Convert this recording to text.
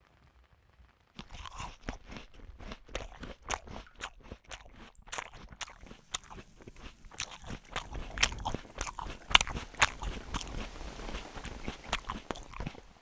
(no speech)